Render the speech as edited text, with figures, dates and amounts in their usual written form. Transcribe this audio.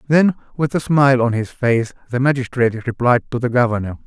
Then, with a smile on his face, the magistrate replied to the governor.